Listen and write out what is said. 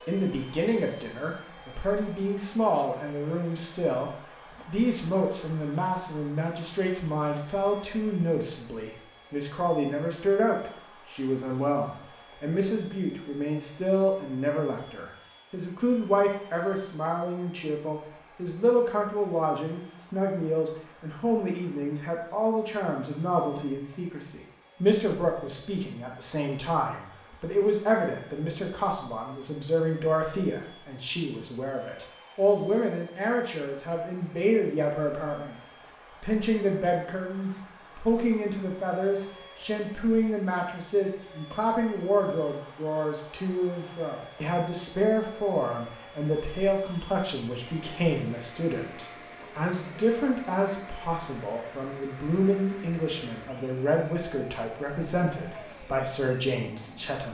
In the beginning of dinner, the party being small and the room still, these motes from the mass of the magistrate's mind fell to noticeably. Miss Crawley never stirred out; she was unwell; and Mrs. Bute remained still and never left her, his secluded wife ever smiling and cheerful. His little comfortable lodgings, snug meals, and homely evenings had all the charms of novelty and secrecy. Mr. Brooke was speaking at the same time, but it was evident that Mr. Casaubon was observing Dorothea, and she was aware of it. Old women and amateurs have invaded the upper apartments, pinching the bed curtains, poking into the feathers, shampooing the mattresses, and clapping wardrobe drawers to and fro. They had the spare form and the pale complexion which became a student. As different as possible from the blooming Englishman of the red-whiskered type represented by Sir James Chettam.